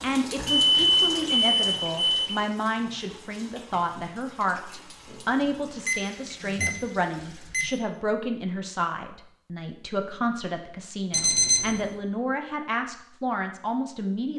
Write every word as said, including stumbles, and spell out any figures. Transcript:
And it was equally inevitable my mind should frame the thought that her heart, unable to stand the strain of the running, should have broken in her side night to a concert at the casino, and that Lenora had asked Florence almost immediately